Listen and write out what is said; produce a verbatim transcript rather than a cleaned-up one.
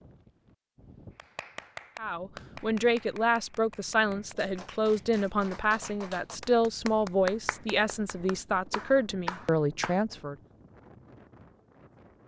How, when Drake at last broke the silence that had closed in upon the passing of that still, small voice, the essence of these thoughts occurred to me. Early transferred.